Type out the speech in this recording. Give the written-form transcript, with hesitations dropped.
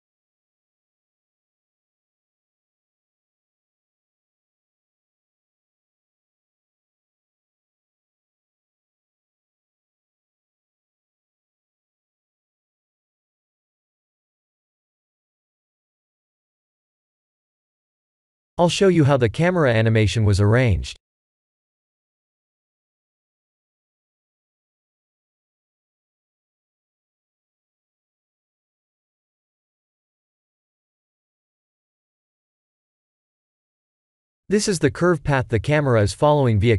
I'll show you how the camera animation was arranged. This is the curve path the camera is following via